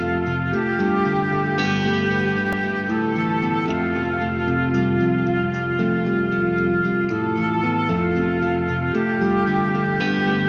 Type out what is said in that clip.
(no speech)